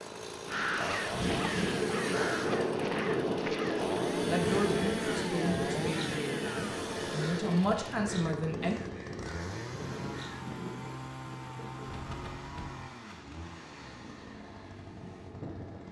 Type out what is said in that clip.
That door is much handsomer than any.